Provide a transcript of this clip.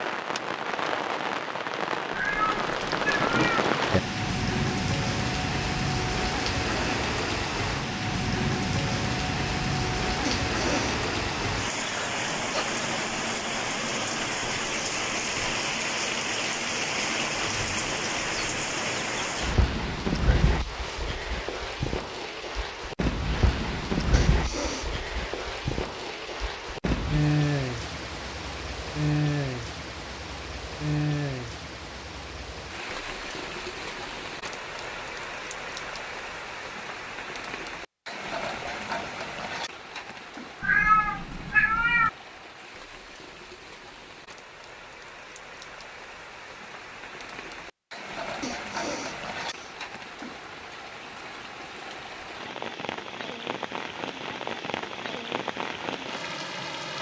(no speech)